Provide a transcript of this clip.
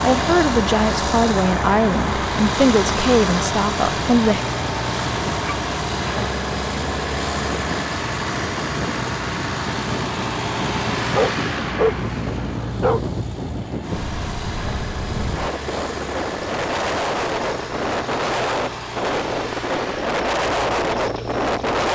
I have heard of the Giant's Causeway in Ireland, and Fingal's Cave in Scotland, and of the